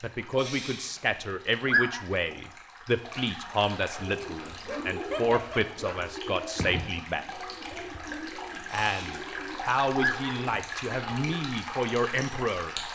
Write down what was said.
But because we could scatter every which way, the fleet harmed us little, and 4/5 of us got safely back. And how would ye like to have me for your emperor?